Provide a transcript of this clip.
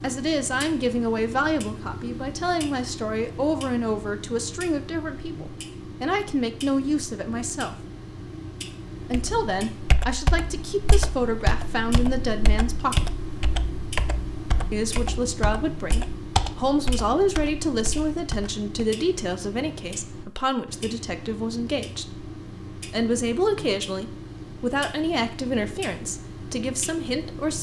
As it is, I'm giving away valuable copy by telling my story over and over to a string of different people, and I can make no use of it myself. Until then, I should like to keep this photograph found in the dead man's pocket. News which Lestrade would bring, Holmes was always ready to listen with attention to the details of any case upon which the detective was engaged, and was able occasionally, without any active interference, to give some hint or